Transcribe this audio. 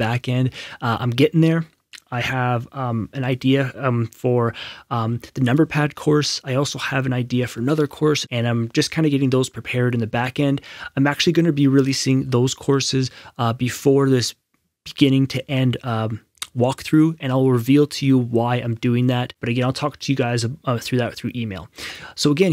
back end. I'm getting there. I have an idea for the number pad course. I also have an idea for another course, and I'm just kind of getting those prepared in the back end. I'm actually going to be releasing those courses before this beginning to end walkthrough, and I'll reveal to you why I'm doing that. But again, I'll talk to you guys through email. So again,